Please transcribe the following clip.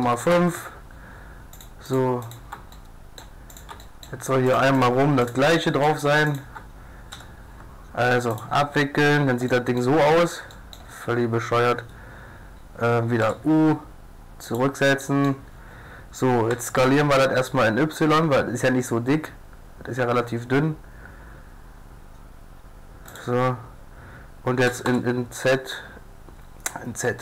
0,5. So, jetzt soll hier einmal rum das gleiche drauf sein. Also abwickeln, dann sieht das Ding so aus, völlig bescheuert. Wieder U, zurücksetzen. So, jetzt skalieren wir das erstmal in Y, weil das ist ja nicht so dick, das ist ja relativ dünn. So, und jetzt in Z.